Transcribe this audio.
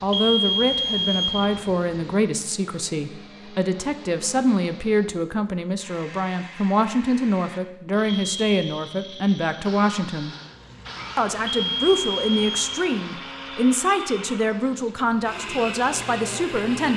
Although the writ had been applied for in the greatest secrecy, a detective suddenly appeared to accompany Mr. O'Brien from Washington to Norfolk during his stay in Norfolk and back to Washington. Guards acted brutal in the extreme, incited to their brutal conduct towards us by the superintendent.